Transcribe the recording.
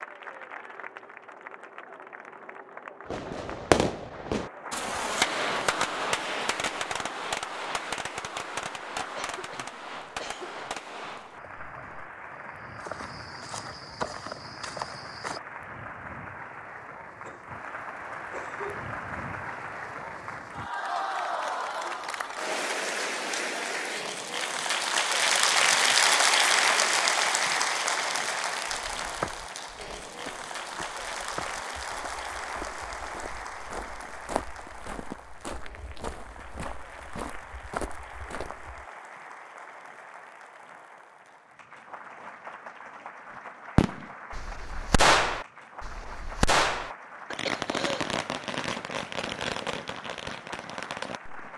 (no speech)